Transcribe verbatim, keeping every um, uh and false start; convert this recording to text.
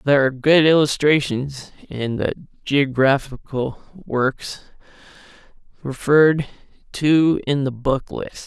There are good illustrations in the geographical works referred to in the book list.